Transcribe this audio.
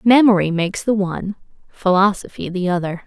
Memory makes the one, philosophy the other.